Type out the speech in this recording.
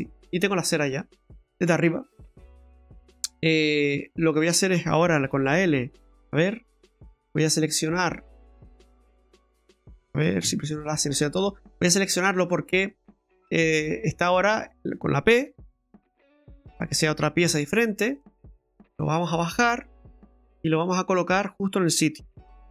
y tengo la cera ya, desde arriba. Lo que voy a hacer es ahora con la L, a ver, voy a seleccionar, a ver si presiono la selecciona todo, voy a seleccionarlo porque está ahora con la P, para que sea otra pieza diferente. Lo vamos a bajar y lo vamos a colocar justo en el sitio.